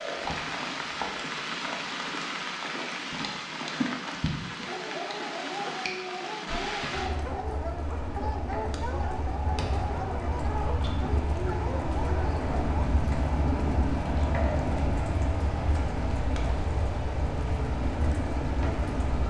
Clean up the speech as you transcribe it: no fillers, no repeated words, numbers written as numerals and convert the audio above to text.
(no speech)